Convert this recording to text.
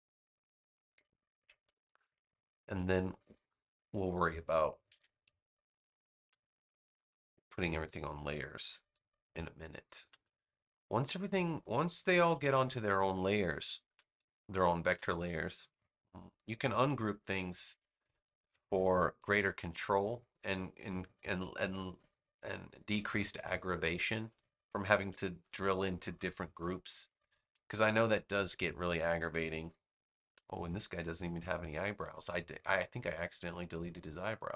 And then we'll worry about putting everything on layers in a minute. Once they all get onto their own layers, their own vector layers, you can ungroup things for greater control and decreased aggravation from having to drill into different groups, because I know that does get really aggravating. Oh, and this guy doesn't even have any eyebrows. I think I accidentally deleted his eyebrow.